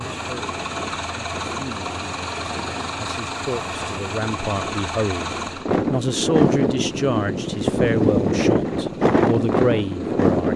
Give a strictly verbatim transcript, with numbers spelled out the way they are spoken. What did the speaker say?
As his corpse to the rampart we hurried. Not a soldier discharged his farewell shot, or the grave where our